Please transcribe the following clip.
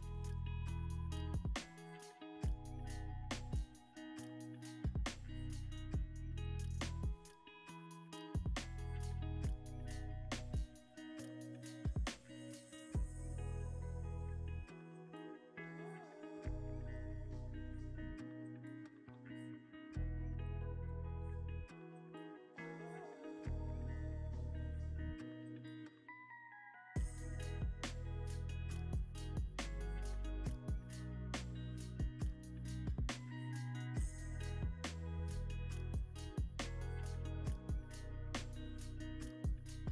(no speech)